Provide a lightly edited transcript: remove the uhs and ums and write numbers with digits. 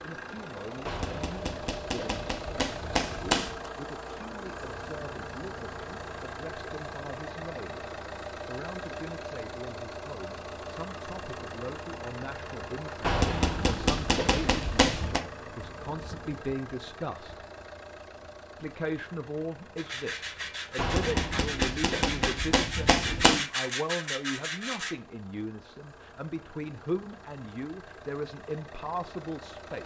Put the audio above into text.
Constantly being discussed. Application of all exists. Exhibit will release you the visitor with whom I well know you have nothing in unison, and between whom and you there is an impassable space.